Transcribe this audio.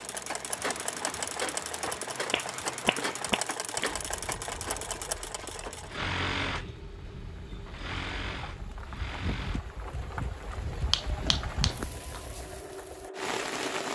(no speech)